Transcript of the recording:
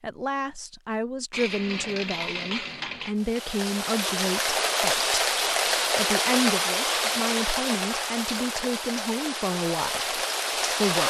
At last I was driven to rebellion, and there came a great fight, at the end of which my opponent had to be taken home for a while. For what